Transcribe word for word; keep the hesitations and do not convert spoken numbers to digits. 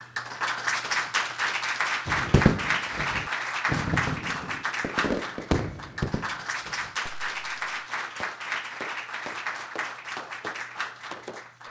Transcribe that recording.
(no speech)